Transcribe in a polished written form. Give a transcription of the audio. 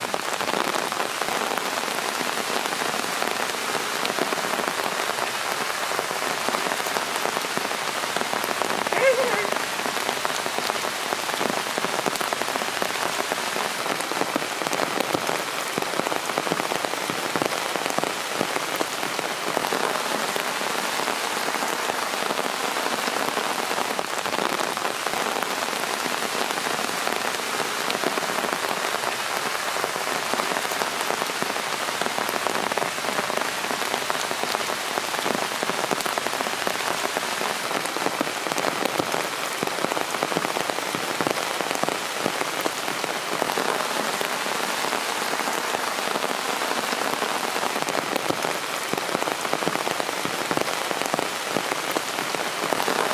(no speech)